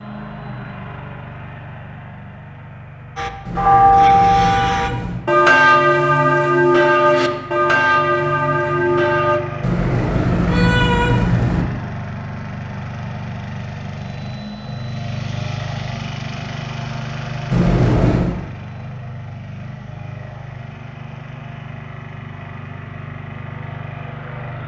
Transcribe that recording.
(no speech)